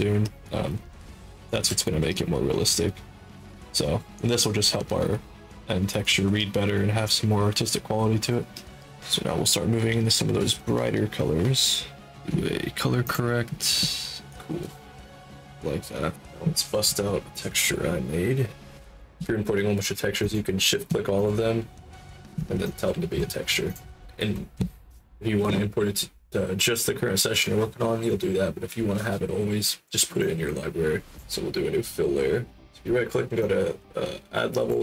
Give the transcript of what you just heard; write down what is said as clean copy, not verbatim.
soon. That's what's going to make it more realistic. So, and this will just help our end texture read better and have some more artistic quality to it. So now we'll start moving into some of those brighter colors. Do a color correct. Cool. Like that. Let's bust out a texture I made. If you're importing a whole bunch of textures, you can shift click all of them and then tell them to be a texture. And if you want to import it to just the current session you're working on, you'll do that. But if you want to have it always, just put it in your library. So we'll do a new fill layer. So you right click and go to add level.